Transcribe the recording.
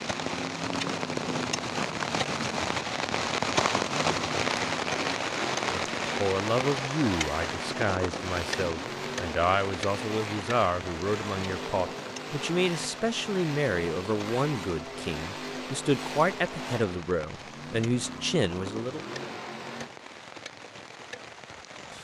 For love of you, I disguised myself, and I was also the hussar who rode among your pot, which you made especially merry over one good king, who stood quite at the head of the row, and whose chin was a little...